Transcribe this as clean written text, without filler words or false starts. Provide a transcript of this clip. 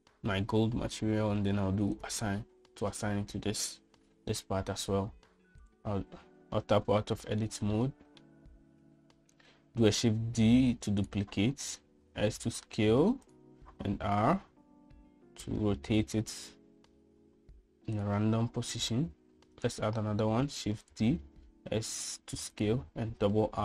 my gold material, and then I'll do assign it to this part as well. I'll tap out of edit mode, do a Shift D to duplicate, S to scale, and R to rotate it in a random position. Let's add another one, Shift D, S to scale, and double R